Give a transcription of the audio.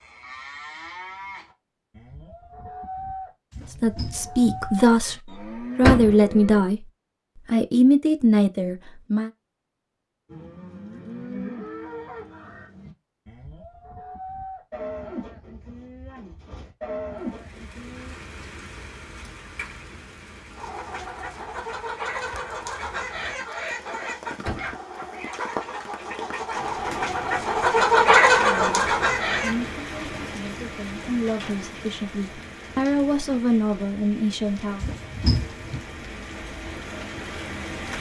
Does not speak, thus rather let me die. I imitate neither man. Loved him sufficiently. Tara was of a noble and ancient town.